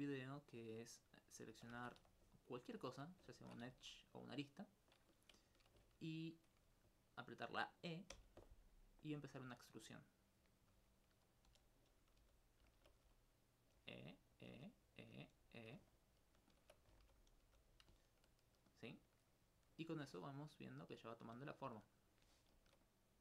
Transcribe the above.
video, que es seleccionar cualquier cosa, ya sea un edge o una arista, y apretar la E y empezar una extrusión. ¿Sí? Y con eso vamos viendo que ya va tomando la forma.